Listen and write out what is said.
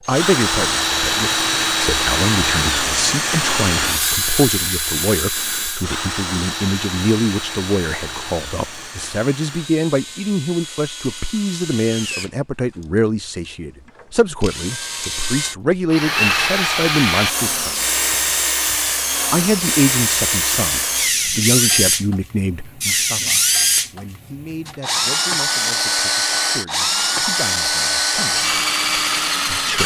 I beg your pardon, said Allen, returning to his seat and trying to look composedly at the lawyer through the intervening image of Neely which the lawyer had called up. The savages began by eating human flesh to appease the demands of an appetite rarely satiated. Subsequently, the priest regulated and satisfied the monstrous hunt. I had the agent's second son, the younger chap you nicknamed Mustafa. When he made that dreadful mess about the perfect security, he died in the